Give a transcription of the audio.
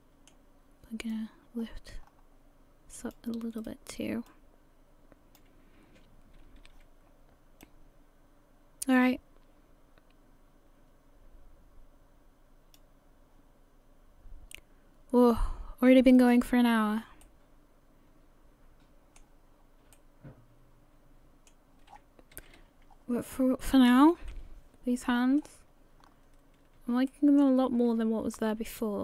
I'm gonna lift this up a little bit too. Alright. Whoa, already been going for an hour. But for now, these hands, I'm liking them a lot more than what was there before.